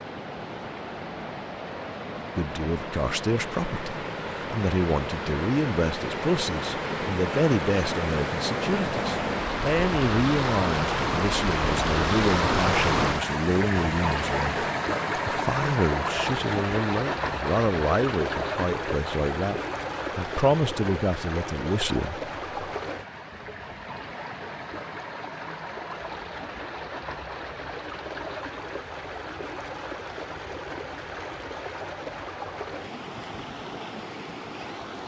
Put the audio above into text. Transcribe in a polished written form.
could do with Carstairs property, and that he wanted to reinvest its proceeds in the very best American securities. Then he realised listening as the ruling passion in this lonely woman's life. A fire was shooting in one night, rather lively for a quiet place like that. He promised to look after little Lucien.